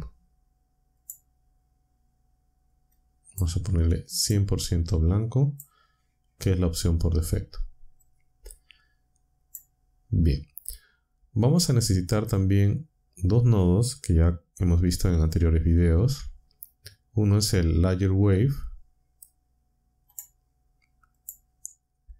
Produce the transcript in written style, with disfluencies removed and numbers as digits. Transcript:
Vamos a ponerle 100% blanco, que es la opción por defecto. Bien. Vamos a necesitar también dos nodos que ya hemos visto en anteriores videos. Uno es el Layer Wave